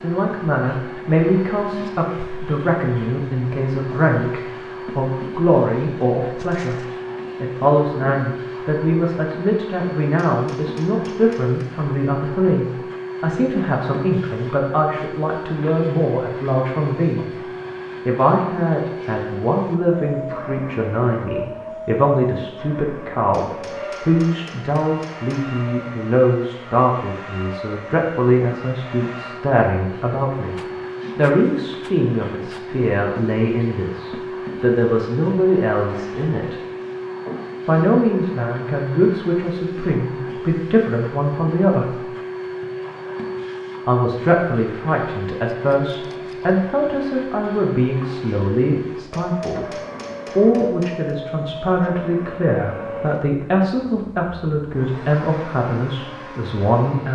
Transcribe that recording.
In like manner may we cast up the reckoning in case of rank, of glory, or of pleasure. It follows then that we must admit that renown is not different from the other three. I seem to have some inkling, but I should like to learn more at large from thee. If I had one living creature nigh me, if only the stupid cow, whose dull, leafy nose startled me so dreadfully as I stood staring about me. The real sting of his fear lay in this, that there was nobody else in it. By no means, then, can goods which are supreme be different one from the other. I was dreadfully frightened at first, and felt as if I were being slowly stifled, for which it is transparently clear that the essence of absolute good and of happiness is one